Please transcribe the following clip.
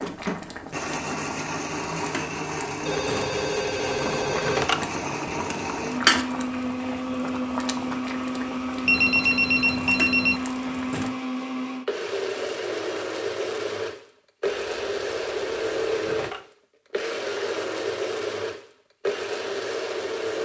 (no speech)